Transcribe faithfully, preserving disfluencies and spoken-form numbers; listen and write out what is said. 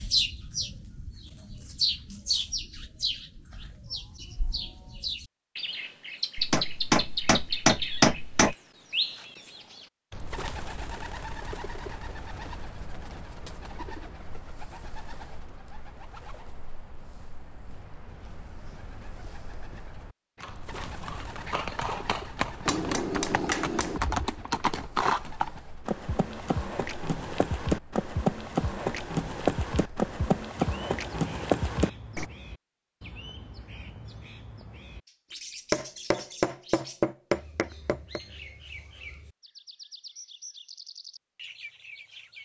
(no speech)